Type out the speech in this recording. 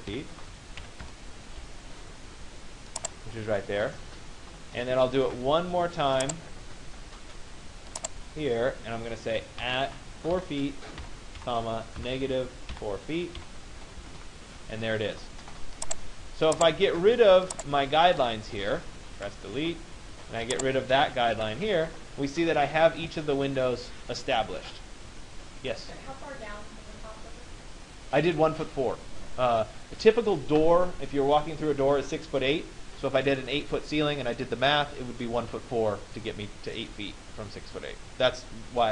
feet, which is right there. And then I'll do it one more time here, and I'm going to say at 4 feet, comma, negative 4 feet, and there it is. So if I get rid of my guidelines here, press delete, and I get rid of that guideline here, we see that I have each of the windows established. Yes? How far down from the top of it? I did 1'4". A typical door, if you're walking through a door, is 6'8". So if I did an 8-foot ceiling and I did the math, it would be 1'4" to get me to 8 feet from 6'8". That's why